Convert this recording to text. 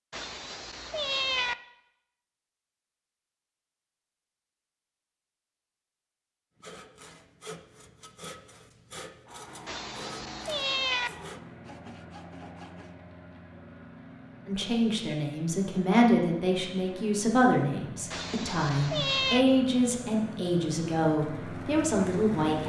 Changed their names and commanded that they should make use of other names. At the time, ages and ages ago, there was a little white